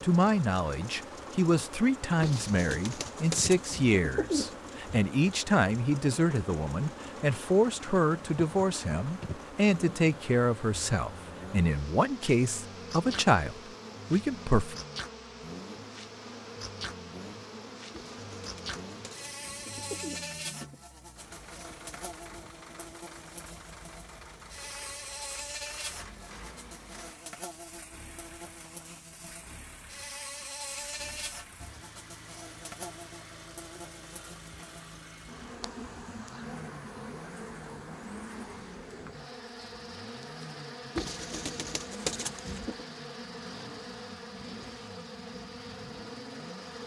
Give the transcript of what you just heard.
To my knowledge, he was 3 times married in 6 years, and each time he deserted the woman and forced her to divorce him and to take care of herself, and in one case of a child. We can